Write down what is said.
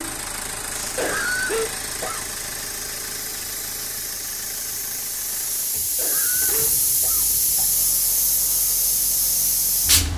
(no speech)